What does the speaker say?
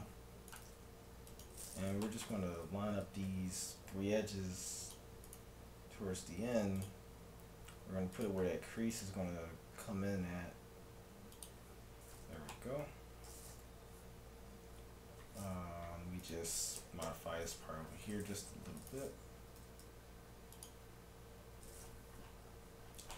And we're just going to line up these 3 edges towards the end. We're going to put it where that crease is going to come in at. There we go. We just modify this part over here just a little bit.